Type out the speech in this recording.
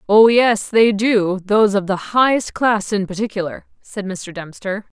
"Oh yes, they do, those of the highest class in particular," said Mr. Dempster.